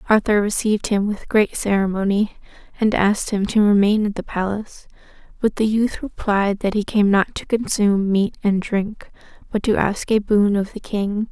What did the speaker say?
Arthur received him with great ceremony, and asked him to remain at the palace. But the youth replied that he came not to consume meat and drink, but to ask a boon of the king,